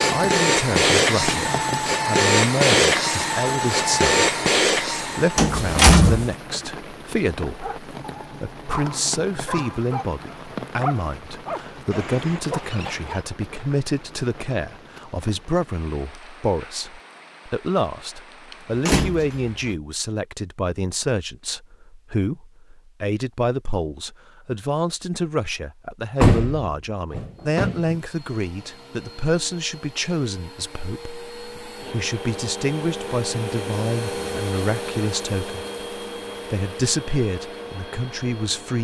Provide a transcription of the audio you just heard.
Ivan returned to Russia, having murdered his eldest son, left the crown to the next, Fyodor, a prince so feeble in body and mind that the government of the country had to be committed to the care of his brother-in-law, Boris. At last, a Lithuanian Jew was selected by the insurgents, who, aided by the Poles, advanced into Russia at the head of a large army. They at length agreed that the person should be chosen as Pope, who should be distinguished by some divine and miraculous token. They had disappeared, and the country was free